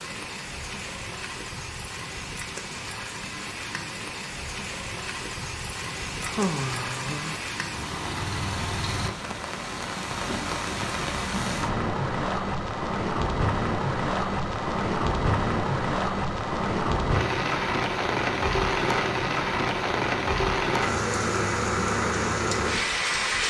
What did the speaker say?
(no speech)